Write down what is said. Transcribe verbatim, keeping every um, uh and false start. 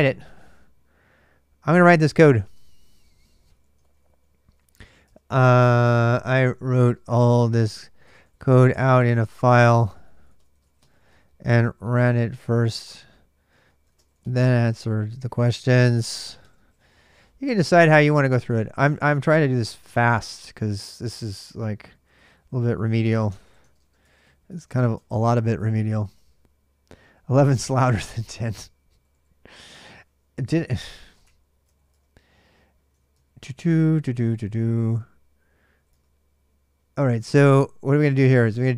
it. I'm gonna write this code. Uh, I wrote all this code out in a file and ran it first, then answered the questions. You can decide how you want to go through it. I'm I'm trying to do this fast because this is like a little bit remedial. It's kind of a lot of it remedial. eleven's louder than ten. It did. To do to do to do. All right. So what are we gonna do here? Is we gonna